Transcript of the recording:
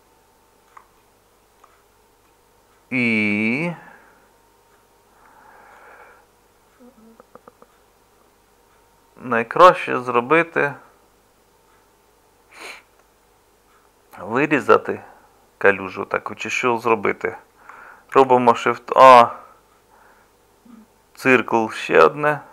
E найкраще зробити, вирізати калюжу таку, чи що зробити. Робимо Shift-A, циркл ще одне,